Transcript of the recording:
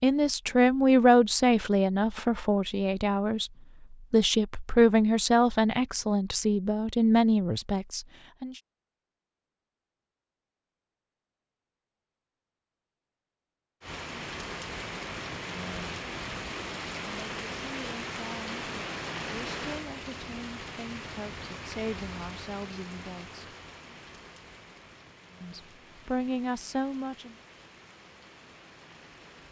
In this trim we rode safely enough for 48 hours, the ship proving herself an excellent sea boat in many respects, and we still entertained faint hopes at saving ourselves in the boats, bringing us so much